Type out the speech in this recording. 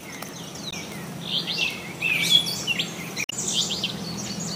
(no speech)